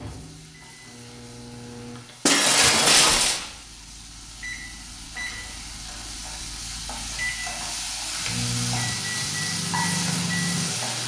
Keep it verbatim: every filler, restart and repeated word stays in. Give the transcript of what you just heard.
(no speech)